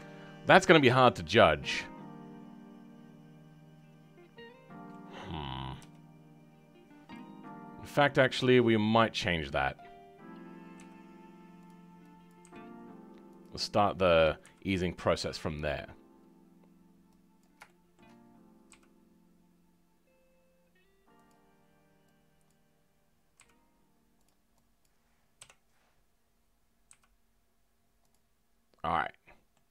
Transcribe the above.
That's going to be hard to judge. In fact, actually, we might change that. We'll start the easing process from there. All right.